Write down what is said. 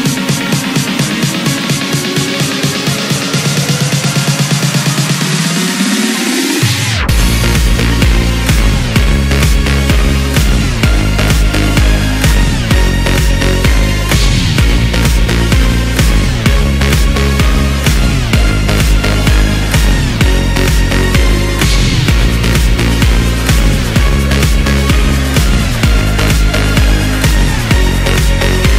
(no speech)